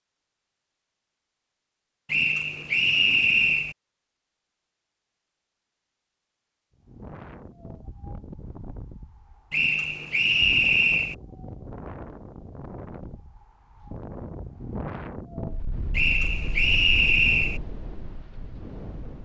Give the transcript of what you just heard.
(no speech)